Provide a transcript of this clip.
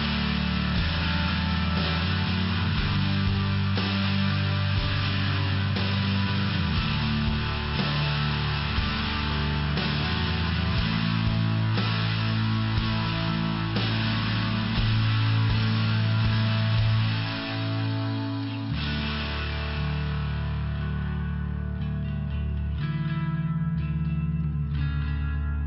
(no speech)